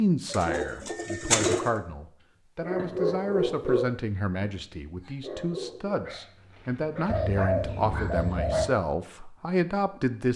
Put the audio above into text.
"Sire," replied the cardinal, "that I was desirous of presenting her majesty with these 2 studs, and that not daring to offer them myself, I adopted this